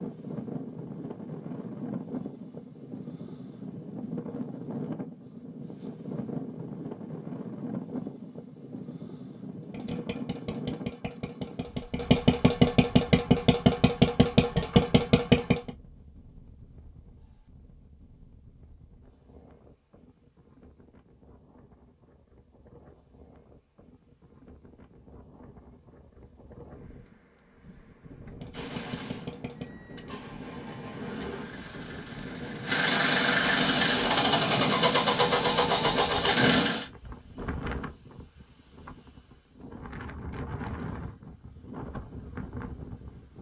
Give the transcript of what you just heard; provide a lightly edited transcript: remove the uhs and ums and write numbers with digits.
(no speech)